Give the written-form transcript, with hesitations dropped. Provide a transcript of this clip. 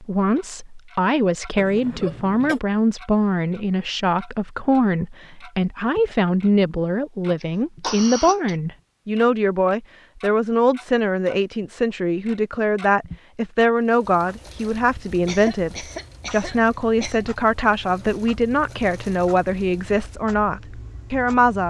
Once I was carried to Farmer Brown's barn in a shock of corn, and I found Nibbler living in the barn. You know, dear boy, there was an old sinner in the 18th century who declared that if there were no God, he would have to be invented. Just now Kolya said to Kartashov that we did not care to know whether he exists or not. Karamazov,